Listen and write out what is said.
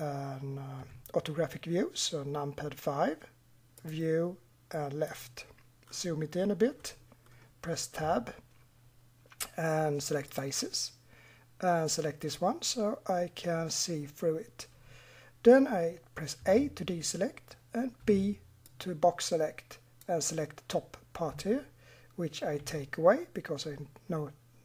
an orthographic view, so numpad 5, view and left. Zoom it in a bit, press tab and select faces and select this one so I can see through it. Then I press A to deselect and B to box select and select the top part here, which I take away because I